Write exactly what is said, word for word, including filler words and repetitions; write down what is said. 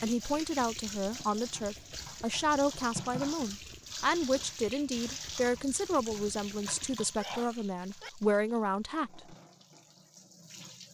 and he pointed out to her, on the turf, a shadow cast by the moon, and which did indeed bear considerable resemblance to the spectre of a man wearing a round hat.